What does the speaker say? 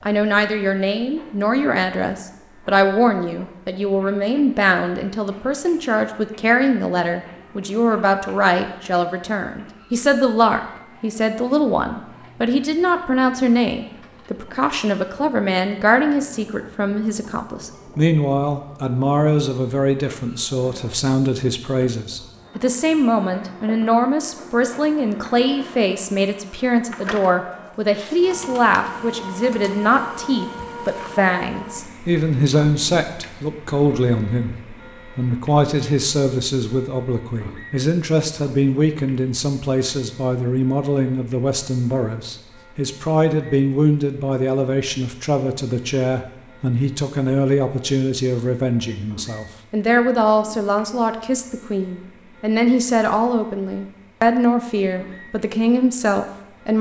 I know neither your name nor your address, but I warn you that you will remain bound until the person charged with carrying the letter which you are about to write shall have returned." He said the Lark, he said the little one, but he did not pronounce her name, the precaution of a clever man guarding his secret from his accomplice. Meanwhile, admirers of a very different sort have sounded his praises. At the same moment, an enormous, bristling, and clayey face made its appearance at the door, with a hideous laugh which exhibited not teeth, but fangs. Even his own sect looked coldly on him, and requited his services with obloquy. His interest had been weakened in some places by the remodelling of the western boroughs. His pride had been wounded by the elevation of Trevor to the chair, and he took an early opportunity of revenging himself. And therewithal Sir Launcelot kissed the Queen, and then he said all openly, "Dread nor fear, but the King himself,